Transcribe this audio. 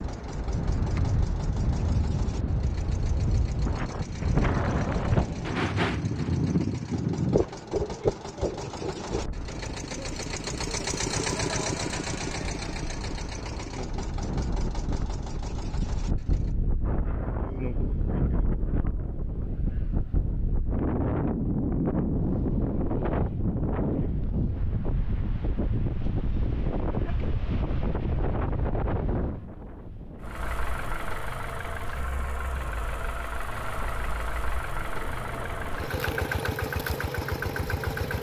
(no speech)